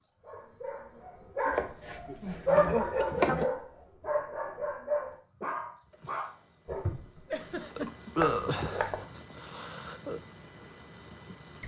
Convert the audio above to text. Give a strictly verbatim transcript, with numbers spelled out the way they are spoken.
(no speech)